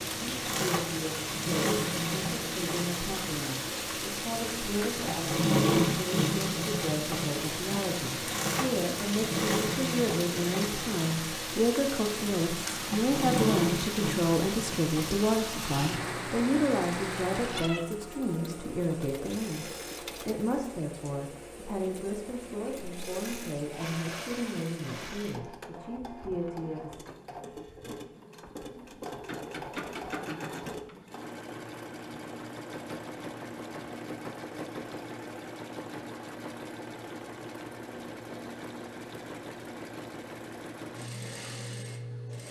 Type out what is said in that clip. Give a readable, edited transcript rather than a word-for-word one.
Agriculturalists may have learned to control and distribute the water supply and utilize these rather extensive streams to irrigate the land. It must, therefore, have a brisk and flourishing foreign trade and nurture the name of freedom, the chief deity of the